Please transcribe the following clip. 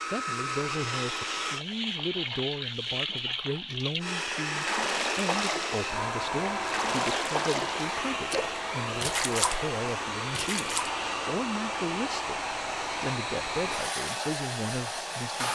Suddenly there was heard a strange little door in the bark of a great lonely tree, and, opening this door, he discovered a cupboard, in which were a pair of wooden shoes, 4 marked ballistic, and the deathbed utterances in one of Mr.